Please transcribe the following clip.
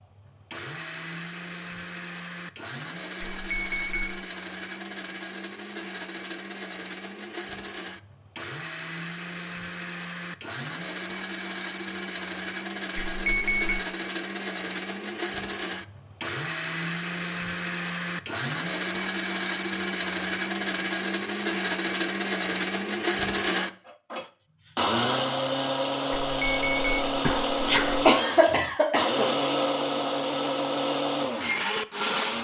(no speech)